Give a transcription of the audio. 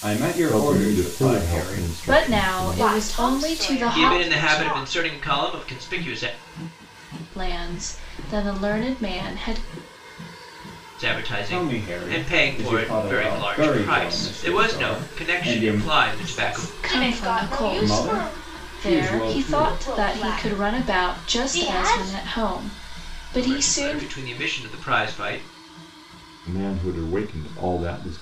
I'm at your orders, Harry. But now, it was only to the He had been in the habit of inserting a column of conspicuous lands that the learned man had advertising and paying for it a very large price. There was no connection implied with tobacco. Coming from the cold. There, he thought that he could run about just as when at home. But he soon... Between the omission of the prize fight... The man who had awakened all that was